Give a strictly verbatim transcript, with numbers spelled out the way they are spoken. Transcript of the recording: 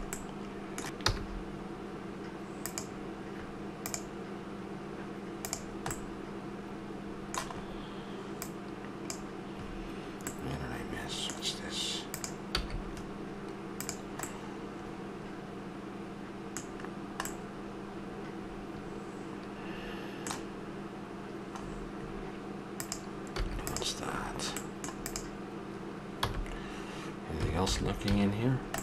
What's that? Anything else lurking in here?